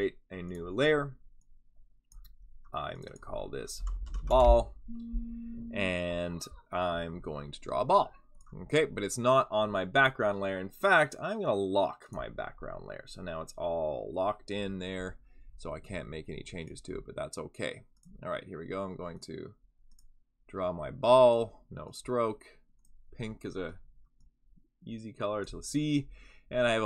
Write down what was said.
create a new layer. I'm going to call this ball, and I'm going to draw a ball. Okay, but it's not on my background layer. In fact, I'm going to lock my background layer. So now it's all locked in there, so I can't make any changes to it, but that's okay. All right, here we go. I'm going to draw my ball, no stroke. Pink is a easy color to see, and I have